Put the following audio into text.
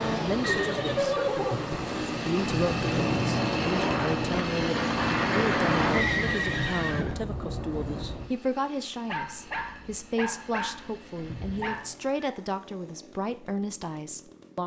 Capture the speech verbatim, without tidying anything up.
Many such as this lead to world governments, those who retain or retain a large levels of power at whatever cost to others. He forgot his shyness. His face flushed hopefully, and he looked straight at the doctor with his bright, earnest eyes.